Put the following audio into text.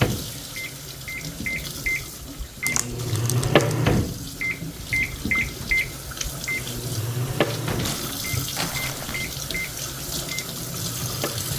(no speech)